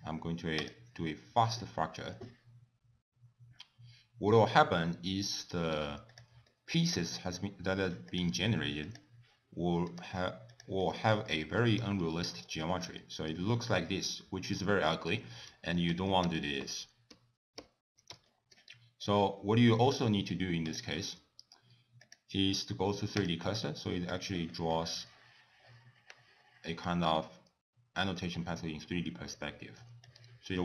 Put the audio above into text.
I'm going to do a fast fracture. What will happen is the pieces that are being generated will have a very unrealistic geometry. So it looks like this, which is very ugly, and you don't want to do this. So what you also need to do in this case is to go to 3D cursor, so it actually draws a kind of annotation pathway in 3D perspective.